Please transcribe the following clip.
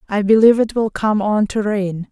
I believe it will come on to rain.